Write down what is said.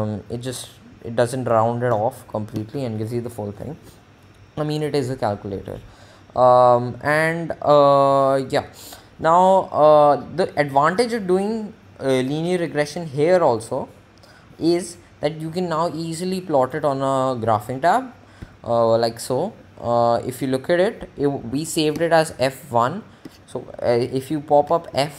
it doesn't round it off completely and gives you the full thing. I mean, it is a calculator. Yeah, now the advantage of doing linear regression here also is that you can now easily plot it on a graphing tab, like so. If you look at it, we saved it as F1. So if you pop up F